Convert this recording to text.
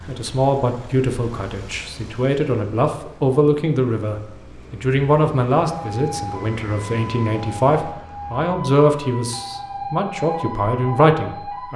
at a small but beautiful cottage situated on a bluff overlooking the river. During one of my last visits in the winter of 1895, I observed he was much occupied in writing.